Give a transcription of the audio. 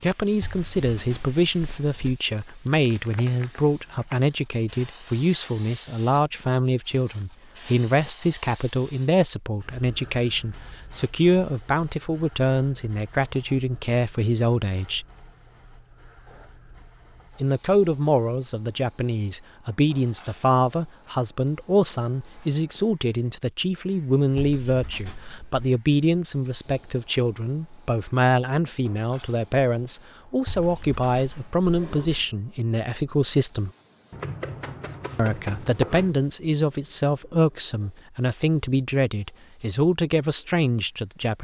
Japanese considers his provision for the future made when he has brought up and educated for usefulness a large family of children. He invests his capital in their support and education, secure of bountiful returns in their gratitude and care for his old age. In the code of morals of the Japanese, obedience to father, husband or son is exalted into the chiefly womanly virtue, but the obedience and respect of children, both male and female, to their parents also occupies a prominent position in their ethical system. In America, the dependence is of itself irksome and a thing to be dreaded, is altogether strange to the Japanese.